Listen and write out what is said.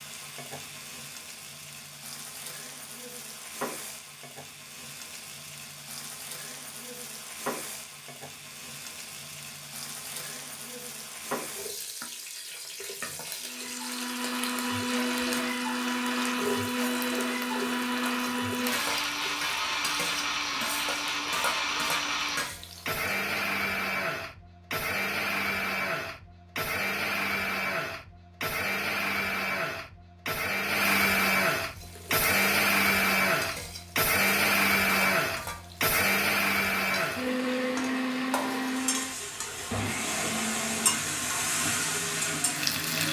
(no speech)